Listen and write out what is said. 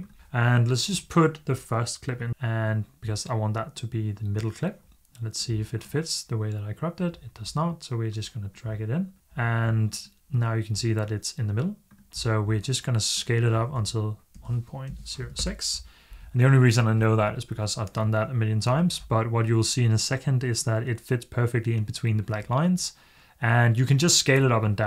And let's just put the first clip in, and because I want that to be the middle clip. Let's see if it fits the way that I cropped it. It does not, so we're just going to drag it in. And now you can see that it's in the middle. So we're just going to scale it up until 1.06. And the only reason I know that is because I've done that a million times. But what you'll see in a second is that it fits perfectly in between the black lines. And you can just scale it up and down.